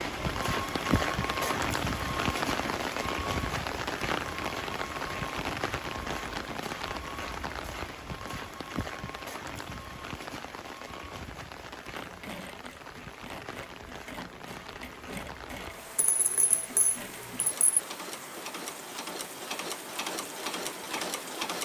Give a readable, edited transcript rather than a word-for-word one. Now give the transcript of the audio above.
(no speech)